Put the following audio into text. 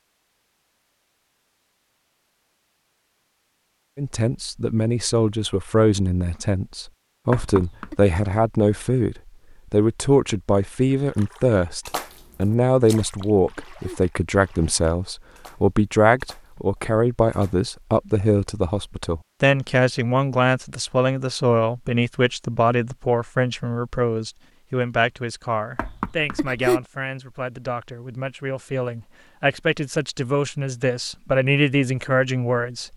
Intense that many soldiers were frozen in their tents. Often they had had no food. They were tortured by fever and thirst, and now they must walk, if they could drag themselves, or be dragged or carried by others up the hill to the hospital. Then, casting one glance at the swelling of the soil, beneath which the body of the poor Frenchman reposed, he went back to his car. "Thanks, my gallant friends," replied the doctor, with much real feeling. "I expected such devotion as this, but I needed these encouraging words.